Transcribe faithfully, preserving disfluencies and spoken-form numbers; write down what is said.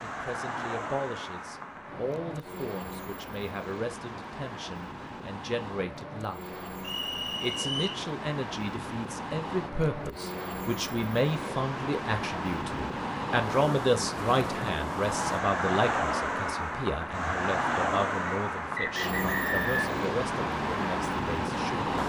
and presently abolishes all the forms which may have arrested attention and generated love. Its initial energy defeats every purpose which we may fondly attribute to it. Andromeda's right hand rests above the likeness of Cassiopeia, and her left above the northern fish, but traversing the rest of the room makes the base short.